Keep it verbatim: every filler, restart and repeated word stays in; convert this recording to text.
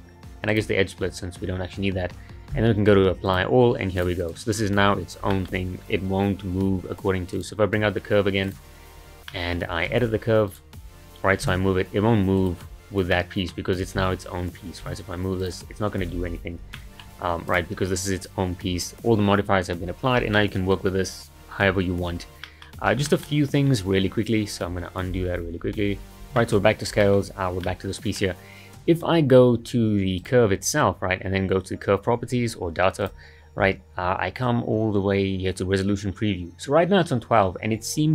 and I guess the edge split, since we don't actually need that. And then we can go to apply all, and here we go. So this is now its own thing. It won't move according to, so if I bring out the curve again and I edit the curve, right, so I move it, it won't move with that piece because it's now its own piece, right? So if I move this, it's not going to do anything, um, right, because this is its own piece. All the modifiers have been applied, and now you can work with this however you want. Uh, just a few things really quickly, so I'm going to undo that really quickly. Right, so we're back to scales, uh, we're back to this piece here. If I go to the curve itself, right, and then go to curve properties or data, right, uh, I come all the way here to resolution preview. So right now it's on twelve, and it seems